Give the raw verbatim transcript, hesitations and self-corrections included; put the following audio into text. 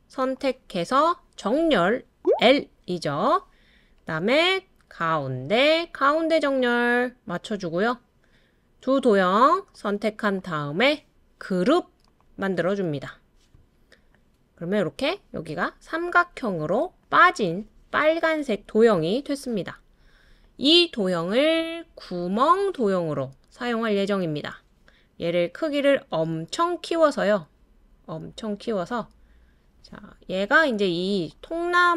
선택해서 정렬 L이죠. 그 다음에 가운데, 가운데 정렬 맞춰주고요. 두 도형 선택한 다음에 그룹 만들어줍니다. 그러면 이렇게 여기가 삼각형으로 빠진 빨간색 도형이 됐습니다. 이 도형을 구멍 도형으로 사용할 예정입니다. 얘를 크기를 엄청 키워서요. 엄청 키워서 자, 얘가 이제 이 통나무